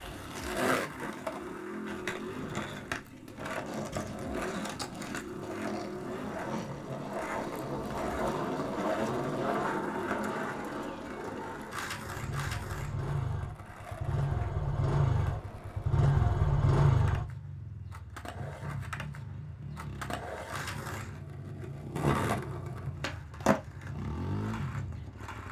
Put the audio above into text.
(no speech)